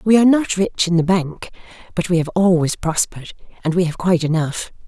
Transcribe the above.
We are not rich in the bank, but we have always prospered, and we have quite enough.